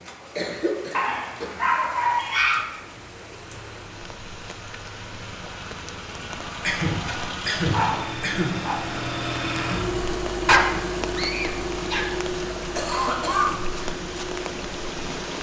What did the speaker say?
(no speech)